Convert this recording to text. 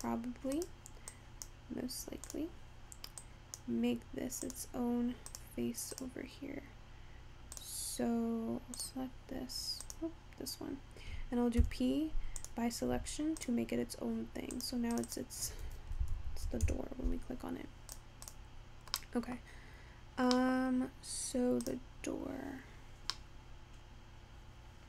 probably, most likely, make this its own face over here. So I'll select this, this one, and I'll do P by selection to make it its own thing. So now it's the door when we click on it. Okay. So the door.